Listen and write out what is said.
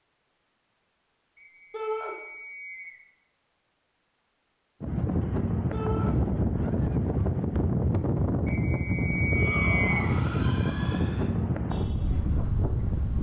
(no speech)